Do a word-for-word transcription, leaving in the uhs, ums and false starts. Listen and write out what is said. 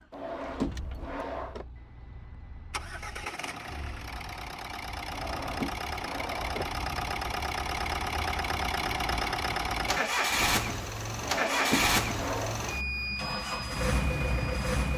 (no speech)